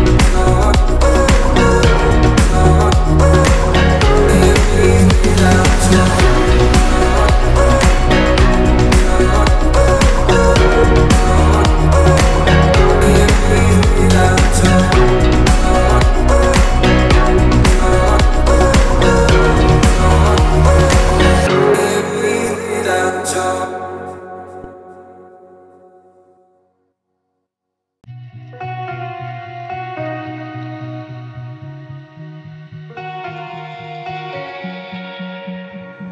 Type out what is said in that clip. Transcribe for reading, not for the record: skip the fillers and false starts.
(no speech)